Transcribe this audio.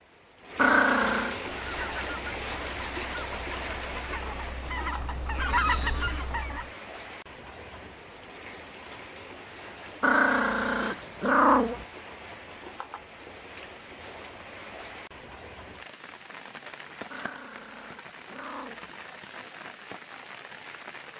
(no speech)